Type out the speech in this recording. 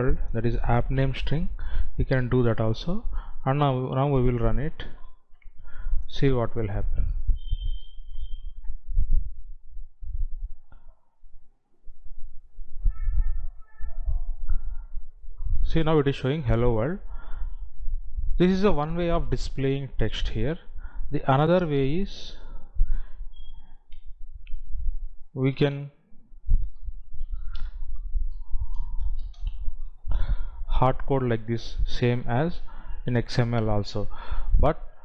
that is app name string. You can do that also, and now we will run it, see what will happen. See, now it is showing hello world. This is a one way of displaying text here. The another way is we can hard code like this, same as in XML also, but